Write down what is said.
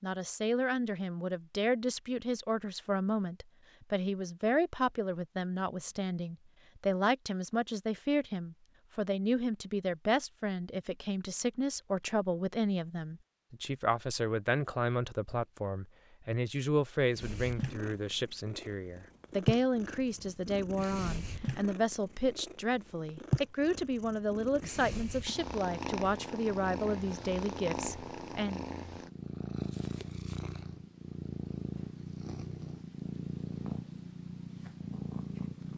Not a sailor under him would have dared dispute his orders for a moment, but he was very popular with them notwithstanding. They liked him as much as they feared him, for they knew him to be their best friend if it came to sickness or trouble with any of them. The chief officer would then climb onto the platform, and his usual phrase would ring through the ship's interior. The gale increased as the day wore on, and the vessel pitched dreadfully. It grew to be one of the little excitements of ship life to watch for the arrival of these daily gifts, and